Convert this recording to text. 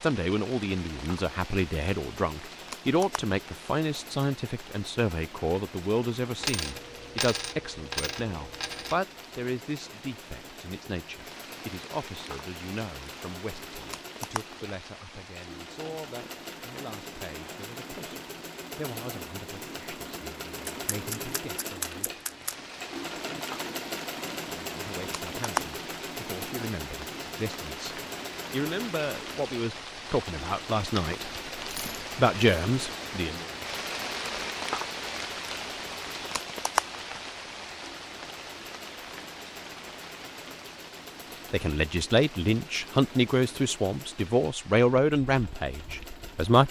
Someday, when all the Indians are happily dead or drunk, it ought to make the finest scientific and survey corps that the world has ever seen. It does excellent work now, but there is this defect in its nature. It is officered, as you know, from West Point. He took the letter up again and saw that on the last page there was a postscript. There was a wonderful freshness here, made him forget the road. On the way to Southampton, before he remembered distance. You remember what we was talking about last night? About germs, do you? They can legislate, lynch, hunt negroes through swamps, divorce, railroad and rampage. As much